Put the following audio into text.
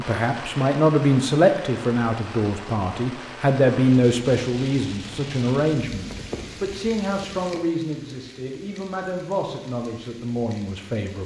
perhaps, might not have been selected for an out-of-doors party had there been no special reason for such an arrangement. But seeing how strong a reason existed, even Madame Voss acknowledged that the morning was favourable.